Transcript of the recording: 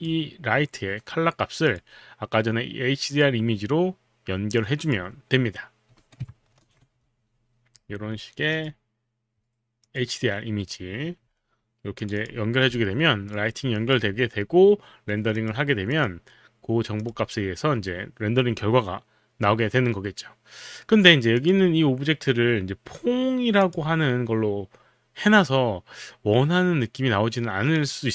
이 라이트의 컬러 값을 아까 전에 HDR 이미지로 연결해 주면 됩니다. 이런 식의 HDR 이미지 이렇게 이제 연결해 주게 되면 라이팅이 연결되게 되고 렌더링을 하게 되면 그 정보 값에 의해서 이제 렌더링 결과가 나오게 되는 거겠죠. 근데 이제 여기 있는 이 오브젝트를 이제 퐁이라고 하는 걸로 해놔서 원하는 느낌이 나오지는 않을 수도